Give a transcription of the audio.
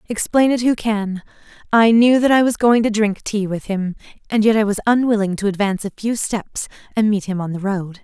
Explain it who can. I knew that I was going to drink tea with him, and yet I was unwilling to advance a few steps and meet him on the road.